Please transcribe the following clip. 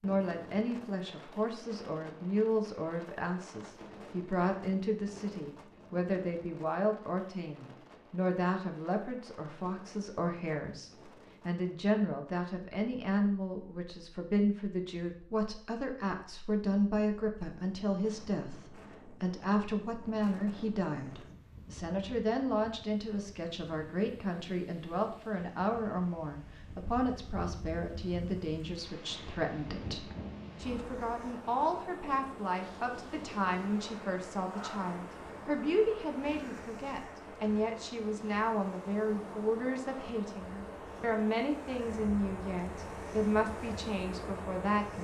nor let any flesh of horses or of mules or of asses be brought into the city, whether they be wild or tame, nor that of leopards or foxes or hares, and in general that of any animal which is forbidden for the Jews. What other acts were done by Agrippa until his death, and after what manner he died. The senator then launched into a sketch of our great country and dwelt for an hour or more upon its prosperity and the dangers which threatened it. She had forgotten all her past life up to the time when she first saw the child. Her beauty had made her forget, and yet she was now on the very borders of hating her. There are many things in you yet that must be changed before that can